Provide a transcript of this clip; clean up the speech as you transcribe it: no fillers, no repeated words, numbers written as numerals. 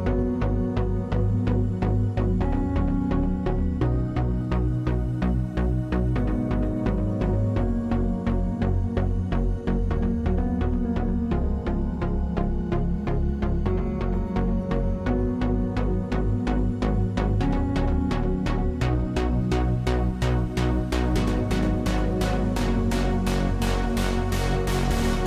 (no speech)